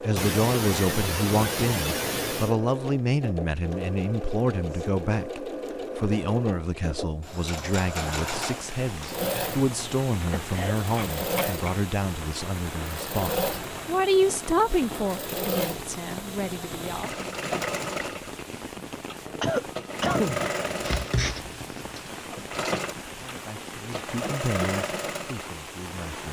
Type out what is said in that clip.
As the door was opened, he walked in, but a lovely maiden met him and implored him to go back, for the owner of the castle was a dragon with 6 heads, who had stolen her from her home and brought her down to this underground spot. "What are you stopping for?" demanded Sam, ready to be off. Two companions,